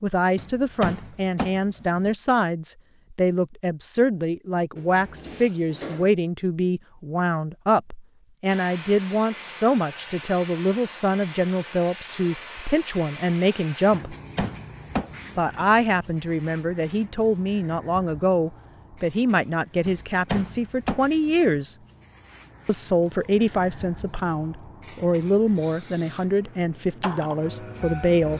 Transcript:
With eyes to the front and hands down their sides, they looked absurdly like wax figures waiting to be wound up. And I did want so much to tell the little son of General Phillips to pinch one and make him jump. But I happened to remember that he'd told me not long ago that he might not get his captaincy for 20 years. It was sold for 85 cents a pound, or a little more than $150 for the bale.